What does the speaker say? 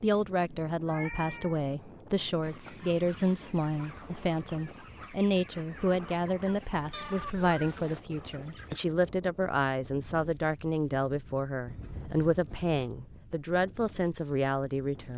The old rector had long passed away. The Shorts, Gators, and Smile, a phantom, and nature, who had gathered in the past, was providing for the future. She lifted up her eyes and saw the darkening dell before her, and with a pang, the dreadful sense of reality returned.